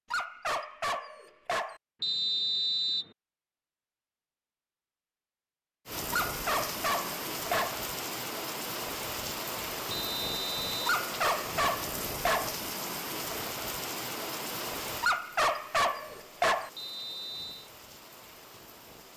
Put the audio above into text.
(no speech)